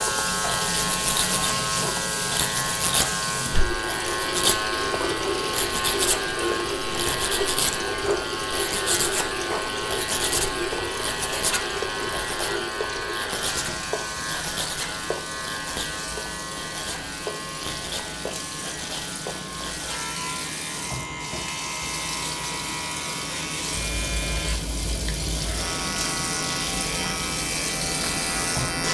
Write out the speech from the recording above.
(no speech)